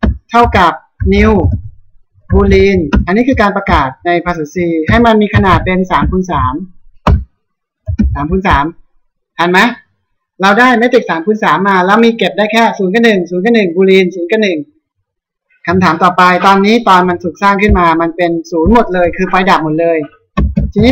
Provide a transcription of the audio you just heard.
เท่ากับ new boolean อันนี้คือการประกาศในภาษา C ให้มันมีขนาดเป็น3 คูณ 3 3 คูณ 3ทันไหมเราได้เมตริก3 คูณ 3มาแล้วมีเก็บได้แค่0 กับ 1 0 กับ 1 boolean 0 กับ 1คำถามต่อไปตอนนี้ตอนมันถูกสร้างขึ้นมามันเป็น0หมดเลยคือไฟดับหมดเลยทีนี้